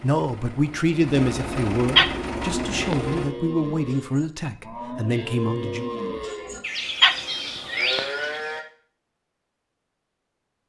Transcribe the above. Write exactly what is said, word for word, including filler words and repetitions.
No, but we treated them as if they were, just to show them that we were waiting for an attack, and then came on the job.